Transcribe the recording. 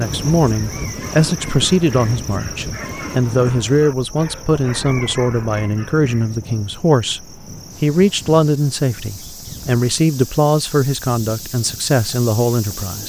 Next morning, Essex proceeded on his march, and though his rear was once put in some disorder by an incursion of the king's horse, he reached London in safety, and received applause for his conduct and success in the whole enterprise.